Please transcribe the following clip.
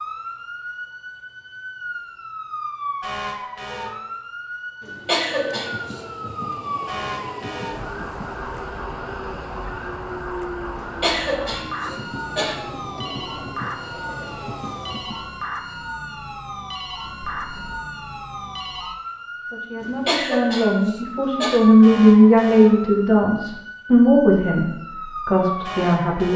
But she had not returned long before she saw him leading the young lady to the dance. "More with him!" gasped the unhappy